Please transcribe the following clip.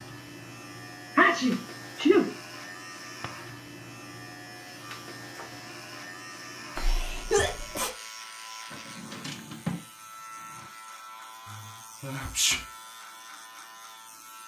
Achoo! Phew!